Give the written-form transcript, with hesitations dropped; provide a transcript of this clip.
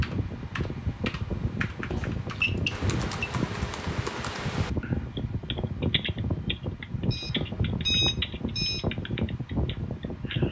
(no speech)